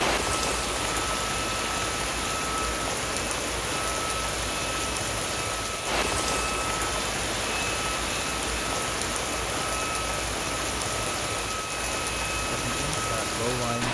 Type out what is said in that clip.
Low line